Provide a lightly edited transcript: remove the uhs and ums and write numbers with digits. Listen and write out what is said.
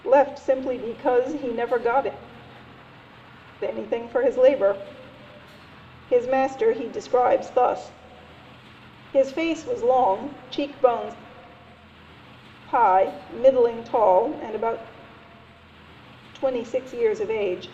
left simply because he never got anything for his labor. His master he describes thus: his face was long, cheekbones high, middling tall, and about 26 years of age.